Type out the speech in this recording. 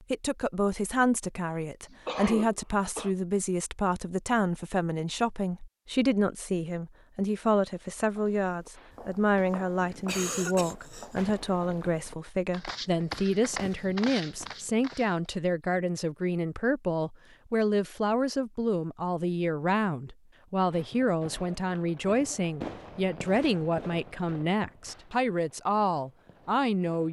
It took up both his hands to carry it, and he had to pass through the busiest part of the town for feminine shopping. She did not see him, and he followed her for several yards, admiring her light and easy walk, and her tall and graceful figure. Then Thetis and her nymphs sank down to their gardens of green and purple, where live flowers of bloom all the year round, while the heroes went on rejoicing, yet dreading what might come next. Pirates all, I know